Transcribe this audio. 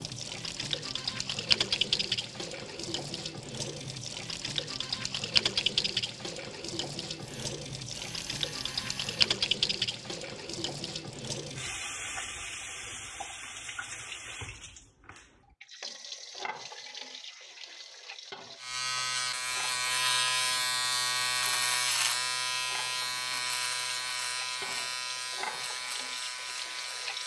(no speech)